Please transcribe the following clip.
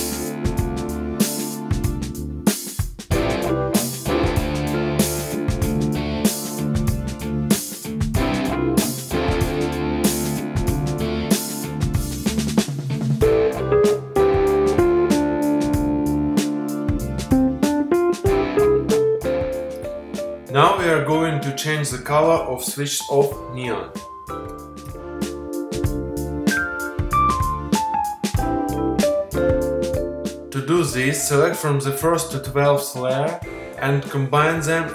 Now we are going to change the color of switched off neon. To do this, select from the first to 12th layer and combine them